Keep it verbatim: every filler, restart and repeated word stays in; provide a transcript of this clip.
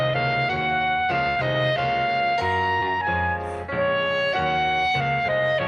(no speech)